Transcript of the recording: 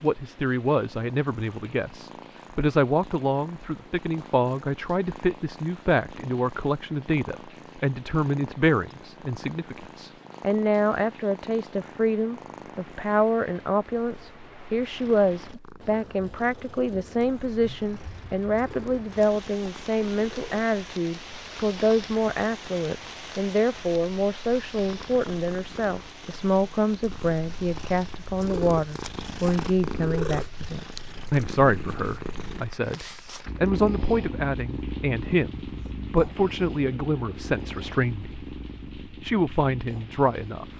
What his theory was, I had never been able to guess, but as I walked along through the thickening fog, I tried to fit this new fact into our collection of data and determine its bearings and significance. And now, after a taste of freedom, of power and opulence, here she was, back in practically the same position and rapidly developing the same mental attitude toward those more affluent and therefore more socially important than herself. The small crumbs of bread he had cast upon the water were indeed coming back to him. "I'm sorry for her," I said, and was on the point of adding, "and him," but fortunately a glimmer of sense restrained me. "She will find him dry enough."